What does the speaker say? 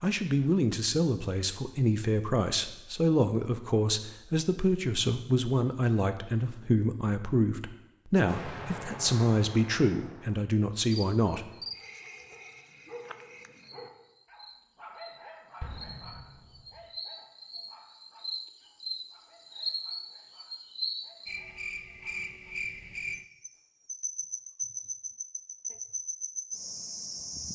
I should be willing to sell the place for any fair price, so long, of course, as the purchaser was one I liked and of whom I approved. Now, if that surmise be true, and I do not see why not,